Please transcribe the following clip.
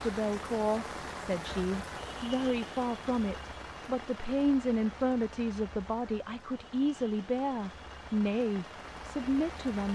"Mr. Belcour," said she, "very far from it, but the pains and infirmities of the body I could easily bear, nay, submit to them